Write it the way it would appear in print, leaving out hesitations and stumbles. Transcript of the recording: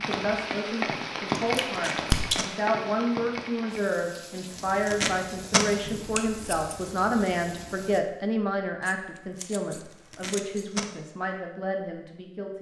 to thus open his whole heart, without one word from reserve, inspired by consideration for himself, was not a man to forget any minor act of concealment of which his weakness might have led him to be guilty.